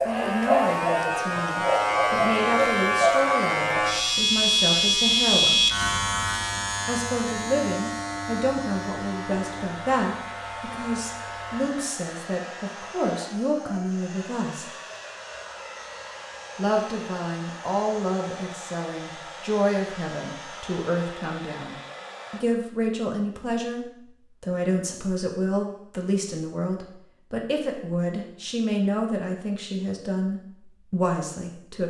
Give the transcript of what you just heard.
I had no idea of its meaning, but made up a little story out of it, with myself as the heroine. As for the living, I don't know what will be best about that, because Luke says that, of course, you'll come and live with us. Love divine, all love excelling, joy of heaven, to earth come down. Give Rachel any pleasure? Though I don't suppose it will, the least in the world. But if it would, she may know that I think she has done wisely to